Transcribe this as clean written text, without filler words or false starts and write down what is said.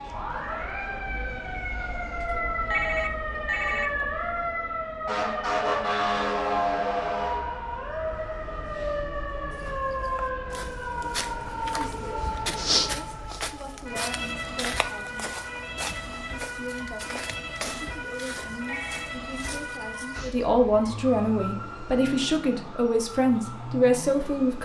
They all wanted to run away, but if he shook it over his friends, they were so filled with